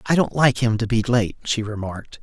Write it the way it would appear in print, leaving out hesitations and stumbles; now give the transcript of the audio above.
"I don't like him to be late," she remarked.